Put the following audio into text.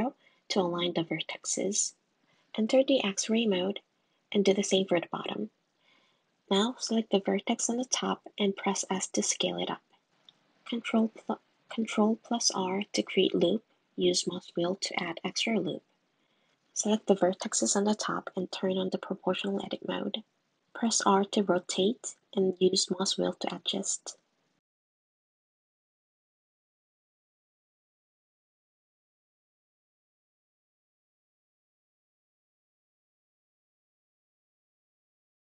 to align the vertexes. Enter the X-ray mode and do the same for the bottom. Now select the vertex on the top and press S to scale it up. Control plus R to create loop. Use mouse wheel to add extra loop. Select the vertexes on the top and turn on the proportional edit mode. Press R to rotate and use mouse wheel to adjust.